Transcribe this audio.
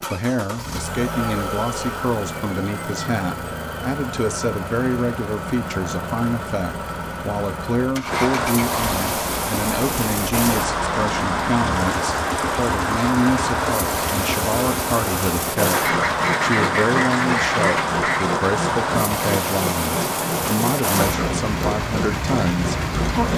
The hair, escaping in glossy curls from beneath his hat, added to a set of very regular features a fine effect, while a clear, full blue eye and an open, ingenuous expression of countenance told of manliness of heart and chivalric hardihood of character. She was very long and sharp, with graceful concave lines, and might have measured some 500 tons.